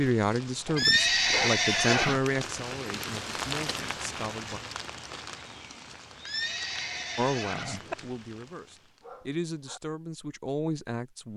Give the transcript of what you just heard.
periodic disturbance, like the temporary acceleration of motion discovered by Orwell's, will be reversed. It is a disturbance which always acts